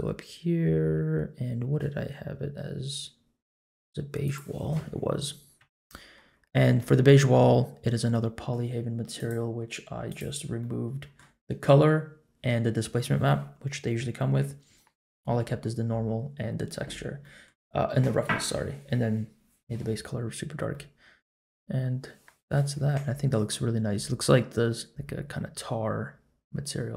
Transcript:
Go up here, and what did I have it as? It's a beige wall. It was. And for the beige wall, it is another Polyhaven material, which I just removed the color and the displacement map, which they usually come with. All I kept is the normal and the texture, and the roughness, sorry. And then made the base color super dark. And that's that. I think that looks really nice. It looks like there's like a kind of tar material.